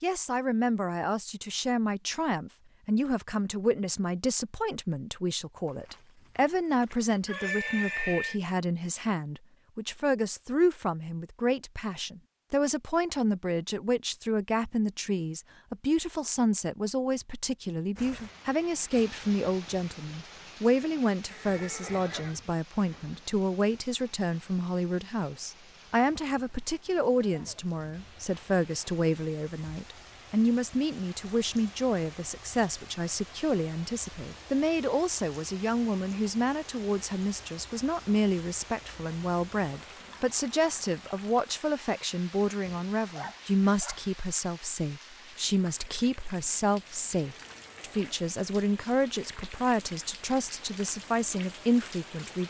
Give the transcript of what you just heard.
Yes, I remember I asked you to share my triumph, and you have come to witness my disappointment, we shall call it. Evan now presented the written report he had in his hand, which Fergus threw from him with great passion. There was a point on the bridge at which, through a gap in the trees, a beautiful sunset was always particularly beautiful. Having escaped from the old gentleman, Waverley went to Fergus's lodgings by appointment to await his return from Holyrood House. I am to have a particular audience tomorrow, said Fergus to Waverley overnight, and you must meet me to wish me joy of the success which I securely anticipate. The maid also was a young woman whose manner towards her mistress was not merely respectful and well-bred, but suggestive of watchful affection bordering on reverence. She must keep herself safe. She must keep herself safe. Features as would encourage its proprietors to trust to the sufficing of infrequent